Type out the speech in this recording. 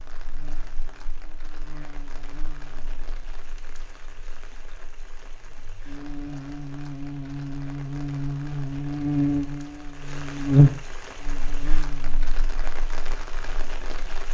(no speech)